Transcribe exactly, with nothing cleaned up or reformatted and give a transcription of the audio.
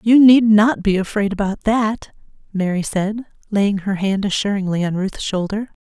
"You need not be afraid about that," Mary said, laying her hand assuringly on Ruth's shoulder.